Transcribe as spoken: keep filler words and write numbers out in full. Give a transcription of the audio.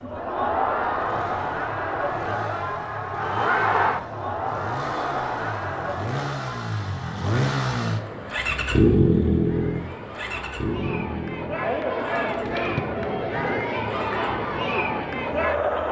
(no speech)